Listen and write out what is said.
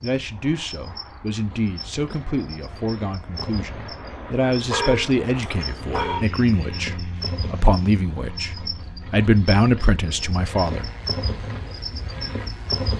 That I should do so was indeed so completely a foregone conclusion that I was especially educated for it at Greenwich, upon leaving which I had been bound apprentice to my father.